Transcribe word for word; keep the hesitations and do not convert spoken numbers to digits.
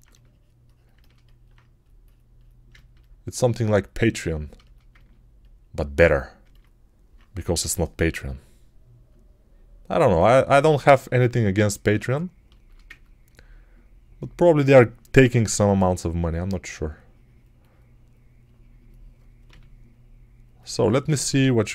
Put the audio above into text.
It's something like Patreon, but better, because it's not Patreon. I don't know, I, I don't have anything against Patreon, but probably they are taking some amounts of money, I'm not sure. So let me see what